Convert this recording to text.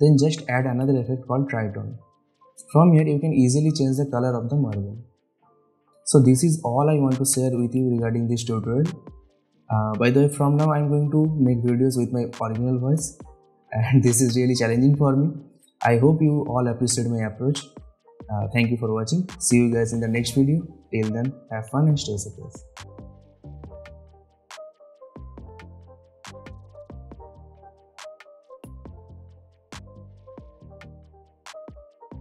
Then just add another effect called tritone. From here you can easily change the color of the marble. So this is all I want to share with you regarding this tutorial. By the way, from now I am going to make videos with my original voice, and this is really challenging for me. I hope you all appreciate my approach. Thank you for watching. See you guys in the next video. Till then, have fun and stay safe.